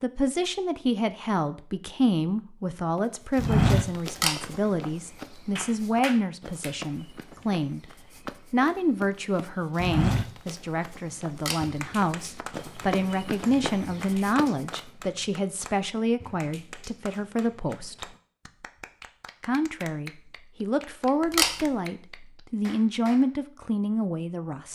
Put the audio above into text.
The position that he had held became, with all its privileges and responsibilities, Mrs. Wagner's position, claimed, not in virtue of her rank as directress of the London house, but in recognition of the knowledge that she had specially acquired to fit her for the post. Contrary, he looked forward with delight to the enjoyment of cleaning away the rust.